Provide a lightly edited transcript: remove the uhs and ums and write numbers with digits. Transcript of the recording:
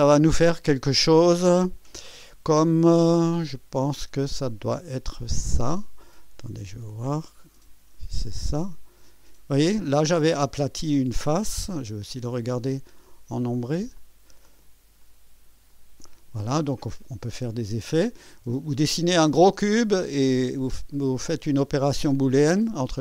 Ça va nous faire quelque chose comme, je pense que ça doit être ça. Attendez, je vais voir si c'est ça. Vous voyez, là j'avais aplati une face. Je vais aussi le regarder en ombré. Voilà, donc on peut faire des effets. Vous dessinez un gros cube et vous faites une opération booléenne entre